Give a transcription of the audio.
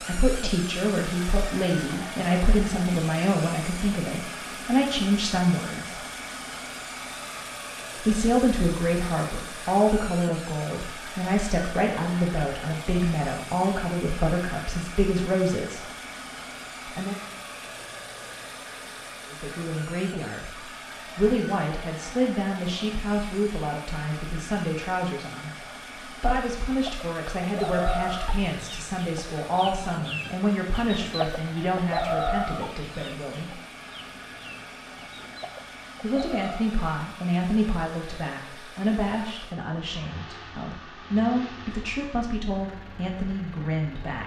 I put teacher where he put lady, and I put in something of my own when I could think of it, and I changed some words. We sailed into a great harbor, all the color of gold, and I stepped right out of the boat on a big meadow, all covered with buttercups as big as roses. And then they grew in a graveyard. Willie White had slid down the sheep house roof a lot of times with his Sunday trousers on. But I was punished for it because I had to wear patched pants to Sunday school all summer. And when you're punished for a thing, you don't have to repent of it, declared Willie. He looked at Anthony Pye, and Anthony Pye looked back, unabashed and unashamed. Oh, no, if the truth must be told, Anthony grinned back.